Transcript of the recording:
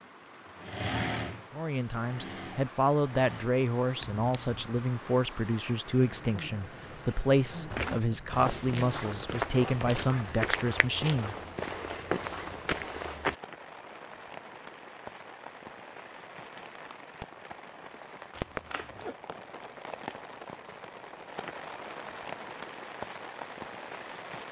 Victorian times had followed that dray horse and all such living force producers to extinction. The place of his costly muscles was taken by some dexterous machine.